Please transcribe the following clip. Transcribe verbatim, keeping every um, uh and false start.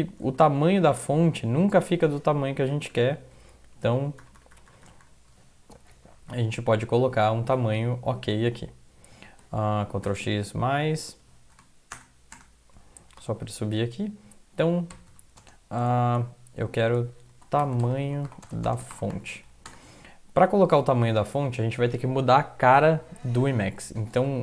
o tamanho da fonte nunca fica do tamanho que a gente quer, então a gente pode colocar um tamanho ok aqui. Uh, control X mais, só para subir aqui. Então uh, eu quero tamanho da fonte. Para colocar o tamanho da fonte, a gente vai ter que mudar a cara do Emacs. Então